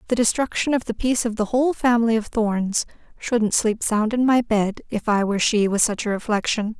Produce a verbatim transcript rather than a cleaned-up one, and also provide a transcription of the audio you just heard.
The destruction of the peace of the whole family of Thorns. Shouldn't sleep sound in my bed, if I were she, was such a reflection.